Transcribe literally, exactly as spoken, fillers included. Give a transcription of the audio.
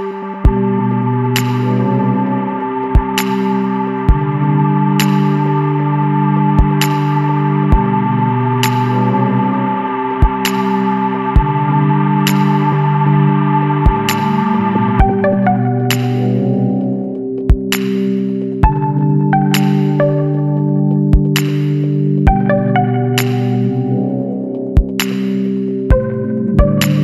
(no speech)